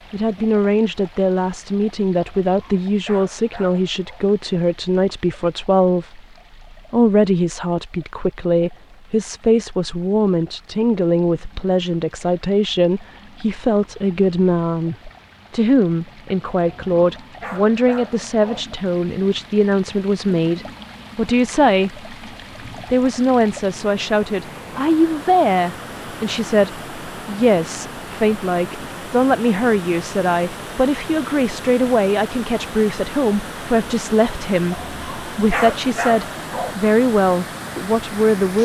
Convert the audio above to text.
It had been arranged at their last meeting that without the usual signal he should go to her tonight before 12. Already his heart beat quickly. His face was warm and tingling with pleasant excitation. He felt a good man. "To whom?" inquired Claude, wondering at the savage tone in which the announcement was made. "What do you say?" There was no answer, so I shouted, "Are you there?" And she said, "Yes," faint-like. "Don't let me hurry you," said I, "but if you agree straight away I can catch Bruce at home, for I've just left him." With that she said, "Very well." What were the words?